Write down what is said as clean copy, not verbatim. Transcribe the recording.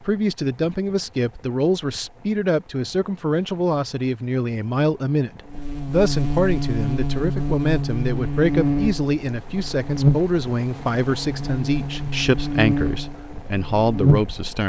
Previous to the dumping of a skip, the rolls were speeded up to a circumferential velocity of nearly a mile a minute, thus imparting to them the terrific momentum that would break up easily in a few seconds boulders weighing 5 or 6 tons each. Ship's anchors, and hauled the ropes astern.